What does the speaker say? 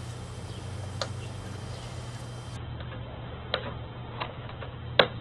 (no speech)